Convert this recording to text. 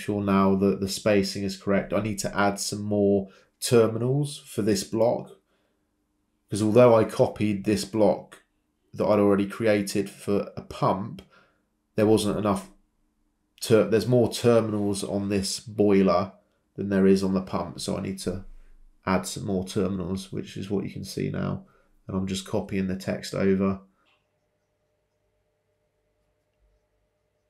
sure now that the spacing is correct. I need to add some more terminals for this block, because although I copied this block that I'd already created for a pump, there wasn't enough. There's more terminals on this boiler than there is on the pump, so I need to add some more terminals, which is what you can see now. And I'm just copying the text over.